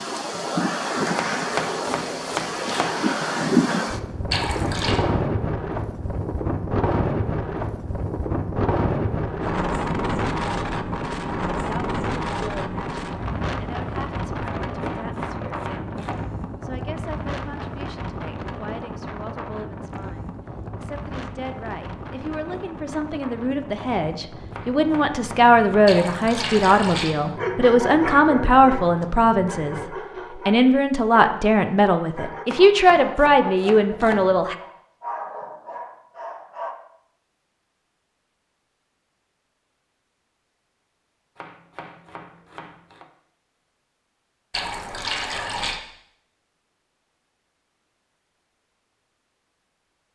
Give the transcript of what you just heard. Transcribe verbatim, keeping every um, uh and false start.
Something in the root of the hedge, you wouldn't want to scour the road in a high-speed automobile, but it was uncommon powerful in the provinces, and Inverin Talat daren't meddle with it. If you try to bribe me, you infernal little ha-